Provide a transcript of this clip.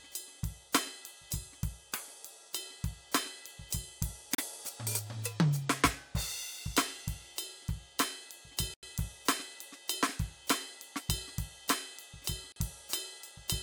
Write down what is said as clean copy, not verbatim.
(no speech)